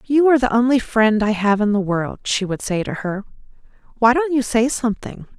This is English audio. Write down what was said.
"You are the only friend I have in the world," she would say to her. "Why don't you say something?